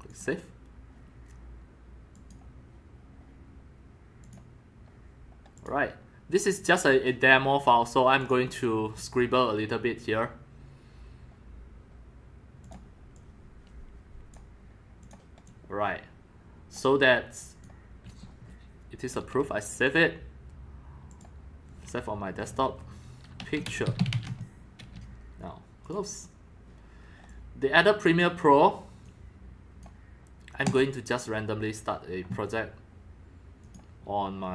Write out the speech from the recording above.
Click save. Alright, this is just a demo file, so I'm going to scribble a little bit here. Right, so that it is approved. I save it. Save on my desktop. Picture. Now close. The Adobe Premiere Pro, I'm going to just randomly start a project on my